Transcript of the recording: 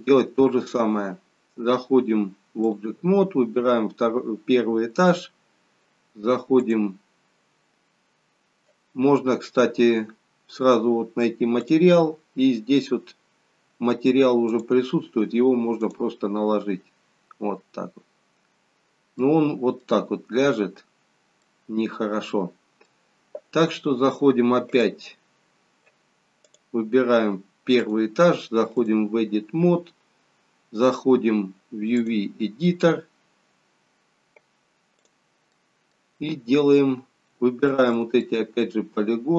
делать то же самое. Заходим в Object Mode, выбираем первый этаж, заходим. Можно, кстати, сразу вот найти материал, и здесь вот материал уже присутствует, его можно просто наложить. Вот так вот. Но он вот так вот ляжет нехорошо. Так что заходим опять, выбираем первый этаж, заходим в Edit Mode, заходим в UV Editor и делаем, выбираем вот эти опять же полигоны.